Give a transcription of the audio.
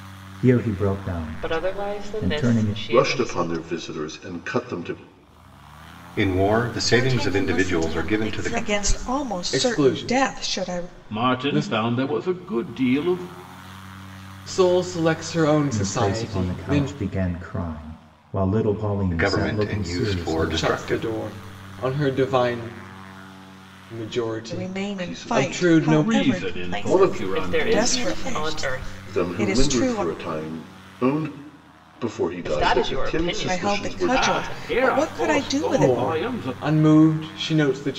Here he broke down, but otherwise than and turning rushed upon their visitors and cut them to. In war, the savings of individuals are given to the against almost certain death. Should I? Martin found there was a good deal of. Soul selects her own society. The face on the couch began crying, while little Pauline sat looking seriously. Shuts the door on her divine majority. Remain and fight. Obtrude no reason in if there is on earth. Them who lingered for a time, owned before he died that Tim's suspicions were true. What could I do with it? Unmoved, she notes the